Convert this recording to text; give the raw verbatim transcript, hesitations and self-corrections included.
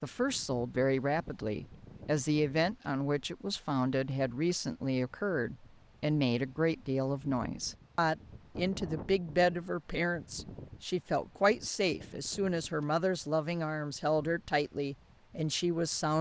The first sold very rapidly, as the event on which it was founded had recently occurred and made a great deal of noise. But into the big bed of her parents, she felt quite safe as soon as her mother's loving arms held her tightly and she was sound